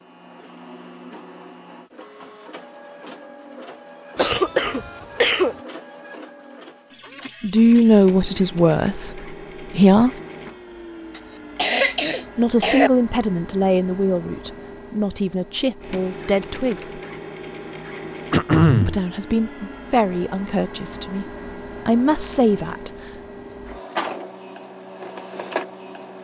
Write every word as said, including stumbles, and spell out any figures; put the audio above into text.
Do you know what it is worth? He asked. Not a single impediment lay in the wheel route, not even a chip or dead twig. Uptown has been very uncourteous to me. I must say that.